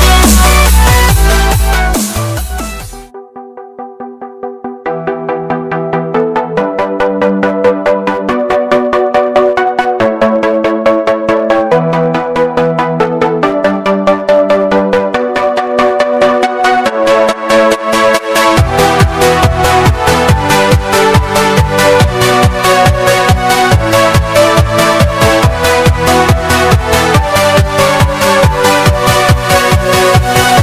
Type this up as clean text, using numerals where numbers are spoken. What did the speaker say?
(no speech)